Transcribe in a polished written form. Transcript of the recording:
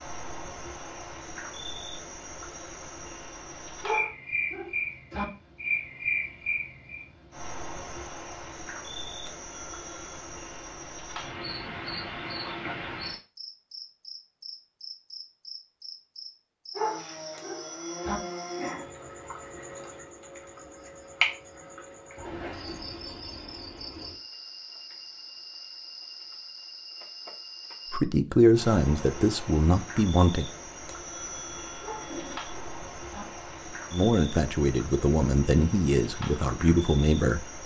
Pretty clear signs that this will not be wanting. More infatuated with the woman than he is with our beautiful neighbor.